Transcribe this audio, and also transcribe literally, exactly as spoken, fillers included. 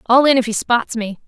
All in if he spots me.